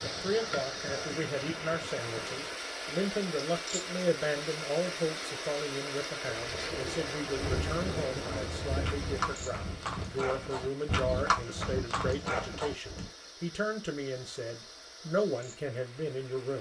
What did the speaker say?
At 3 o'clock, after we had eaten our sandwiches, Linton reluctantly abandoned all hopes of falling in with the hounds and said we would return home by a slightly different route. The door of her room ajar in a state of great agitation. He turned to me and said, "No one can have been in your room.